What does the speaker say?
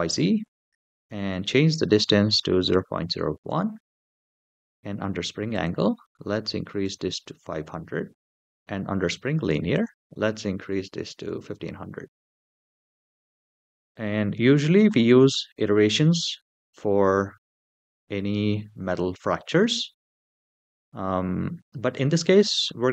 XYZ and change the distance to 0.01. And under spring angle, let's increase this to 500. And under spring linear, let's increase this to 1500. And usually we use iterations for any metal fractures. But in this case, we're